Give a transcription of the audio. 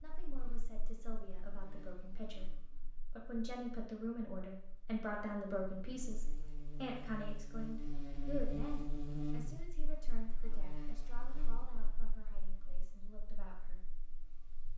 Nothing more was said to Sylvia about the broken pitcher, but when Jenny put the room in order and brought down the broken pieces, Aunt Connie exclaimed, "Ooh, yes." As soon as he returned to the deck, Estralla crawled out from her hiding place and looked about her.